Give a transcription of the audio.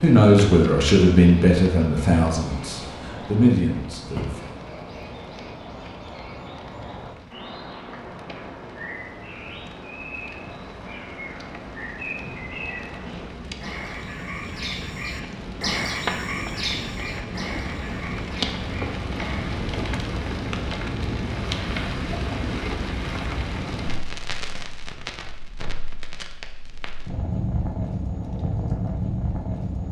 Who knows whether I should have been better than the thousands, the millions that have.